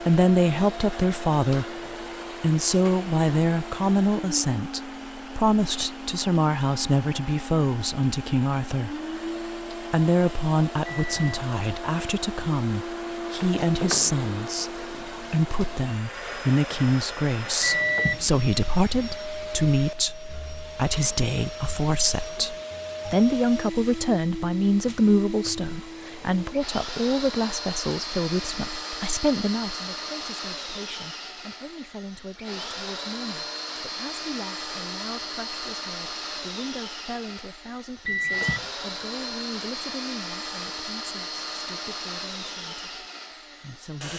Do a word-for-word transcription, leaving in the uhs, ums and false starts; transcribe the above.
and then they helped up their father, and so by their communal assent promised to Sir Marhaus never to be foes unto King Arthur. And thereupon at Whitsuntide after to come, he and his sons, and put them in the king's grace. So he departed to meet at his day aforeset. Then the young couple returned by means of the movable stone, and brought up all the glass vessels filled with snow. I spent the night in the greatest agitation, and only fell into a doze towards morning. But as we left, a loud crash was heard, the window fell into a thousand pieces, a gold ring glittered in the air, and the princess stood before the enchanter. And so let it